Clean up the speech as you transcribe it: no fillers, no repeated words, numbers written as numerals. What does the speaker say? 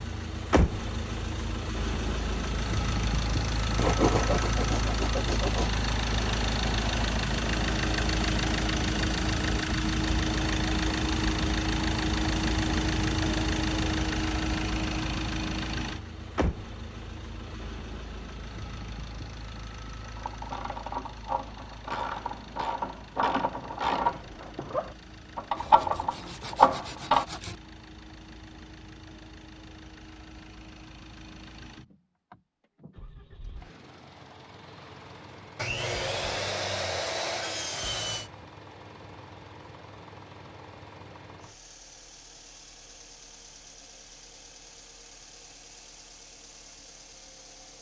(no speech)